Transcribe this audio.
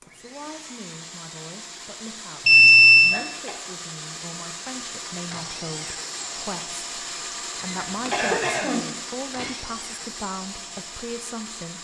It's a wise move, my boy, but look out. No fits with me or my friendship may not hold quest, and that my debt already passes the bound of pre-assumption